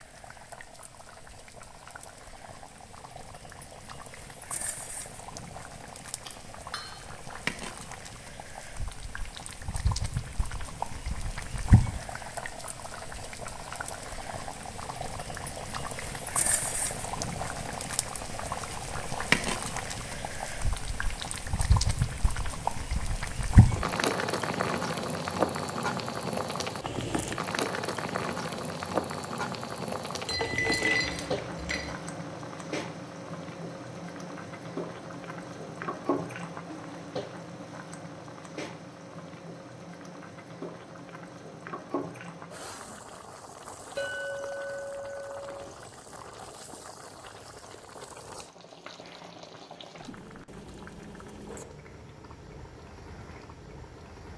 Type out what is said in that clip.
(no speech)